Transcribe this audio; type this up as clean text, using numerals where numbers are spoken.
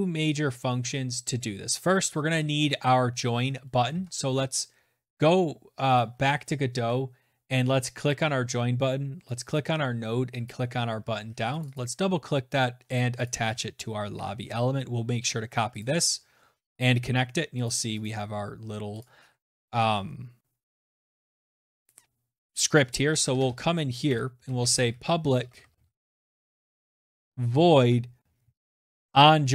major functions to do this. First, we're going to need our join button. So let's go back to Godot and let's click on our join button. Let's click on our node and click on our button down. Let's double click that and attach it to our lobby element. We'll make sure to copy this and connect it. And you'll see we have our little script here. So we'll come in here and we'll say public void on